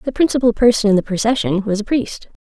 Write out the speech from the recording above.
The principal person in the procession was a priest.